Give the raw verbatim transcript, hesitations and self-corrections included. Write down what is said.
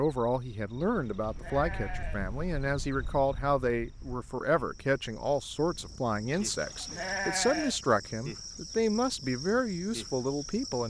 Overall, he had learned about the flycatcher family, and as he recalled how they were forever catching all sorts of flying insects, it suddenly struck him that they must be very useful little people.